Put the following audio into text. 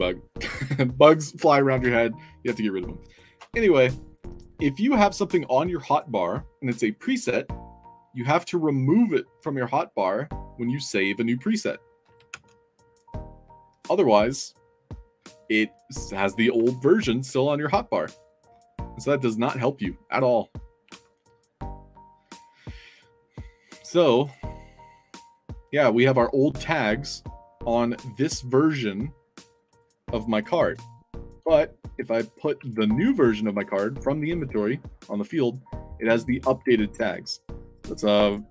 bug. Bugs fly around your head. You have to get rid of them. Anyway, if you have something on your hotbar and it's a preset, you have to remove it from your hotbar when you save a new preset. Otherwise, it has the old version still on your hotbar. So that does not help you at all. So, yeah, we have our old tags on this version of my card. But if I put the new version of my card from the inventory on the field, it has the updated tags. Let's